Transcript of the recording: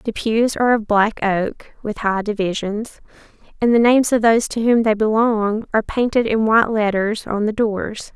The pews are of black oak, with high divisions, and the names of those to whom they belong are painted in white letters on the doors.